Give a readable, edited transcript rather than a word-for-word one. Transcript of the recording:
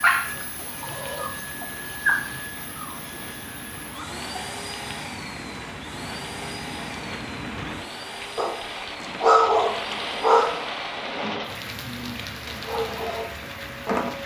(no speech)